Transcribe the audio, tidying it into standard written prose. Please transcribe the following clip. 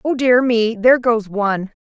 Oh dear me, there goes one.